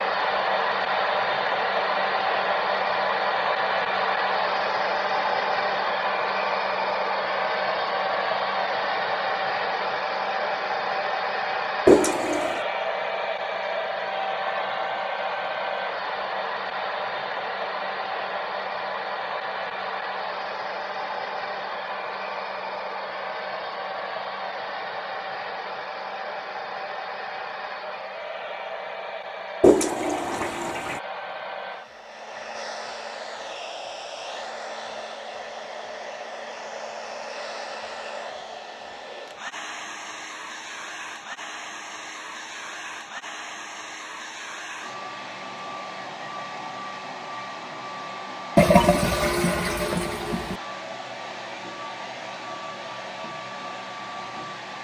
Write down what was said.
(no speech)